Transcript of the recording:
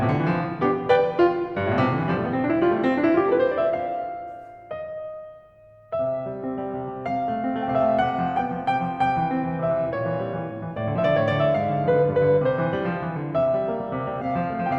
(no speech)